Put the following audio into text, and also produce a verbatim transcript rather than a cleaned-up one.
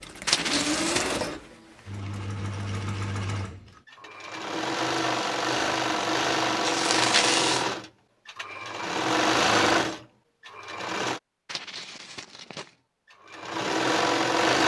(no speech)